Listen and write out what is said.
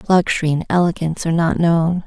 Luxury and elegance are not known.